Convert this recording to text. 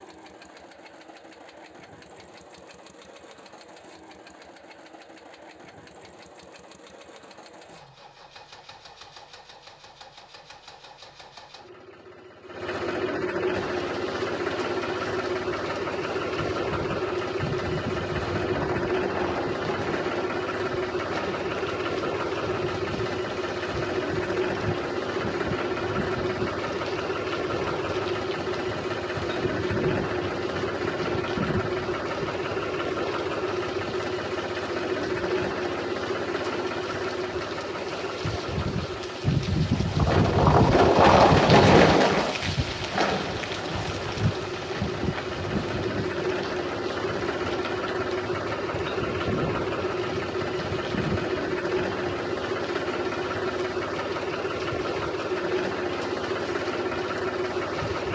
(no speech)